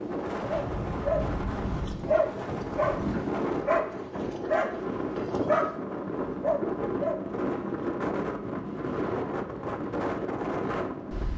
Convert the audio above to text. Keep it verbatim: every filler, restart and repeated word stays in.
(no speech)